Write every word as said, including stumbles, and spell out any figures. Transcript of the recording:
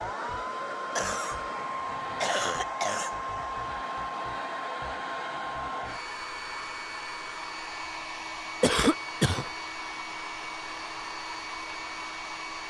(no speech)